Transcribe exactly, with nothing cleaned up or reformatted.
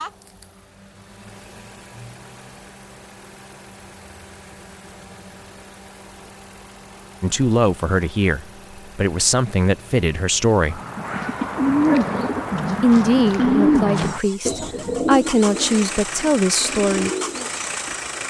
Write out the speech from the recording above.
And too low for her to hear, but it was something that fitted her story. Indeed, replied the priest. I cannot choose but tell this story.